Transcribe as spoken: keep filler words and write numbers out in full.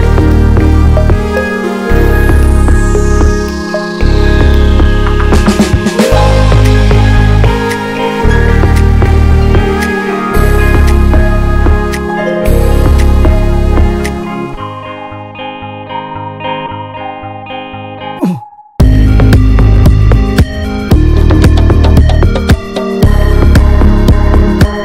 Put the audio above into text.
(no speech)